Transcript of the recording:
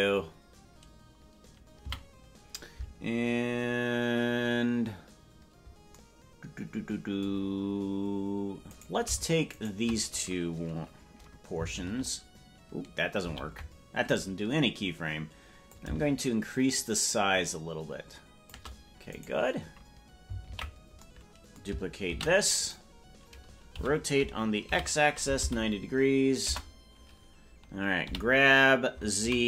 And let's take these 2 portions. Ooh, that doesn't work. That doesn't do any keyframe. I'm going to increase the size a little bit. Okay, good. Duplicate this. Rotate on the x-axis 90 degrees. Alright, grab Z